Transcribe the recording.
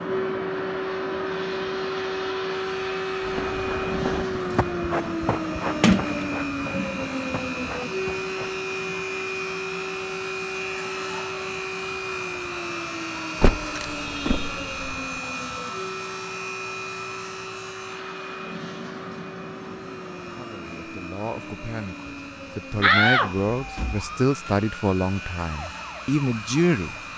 Discovery of the law of Copernicus, the Ptolemaic worlds were still studied for a long time. Even a jury